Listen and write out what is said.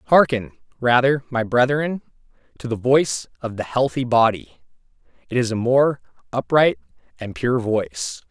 Hearken, rather, my brethren, to the voice of the healthy body. It is a more upright and pure voice.